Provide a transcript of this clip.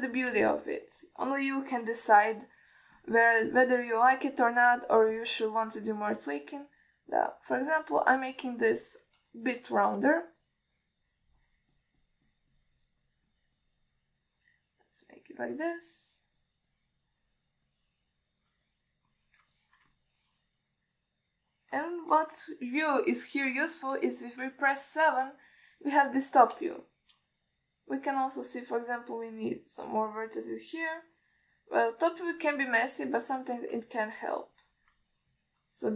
the beauty of it. Only you can decide whether you like it or not, or you should want to do more tweaking. Now, for example, I'm making this bit rounder. Let's make it like this. And what view is here useful is if we press 7, we have this top view. We can also see, for example, we need some more vertices here. Well, top view can be messy, but sometimes it can help. So